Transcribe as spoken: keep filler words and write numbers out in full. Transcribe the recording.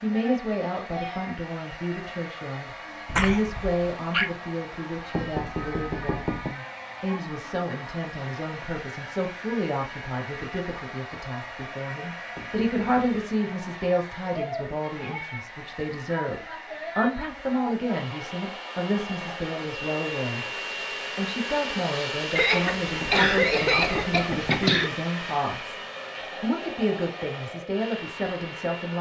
He made his way out by the front door and through the churchyard, and in this way on to the field through which he had asked Lily to walk with him. Eames was so intent on his own purpose, and so fully occupied with the difficulty of the task before him, that he could hardly receive Missus Dale's tidings with all the interest which they deserved. "Unpack them all again," he said. Of this Missus Dale was well aware, and she felt, moreover, that John was entitled to an opportunity of freeing his own thoughts. "Wouldn't it be a good thing, Missus Dale, if he settled himself in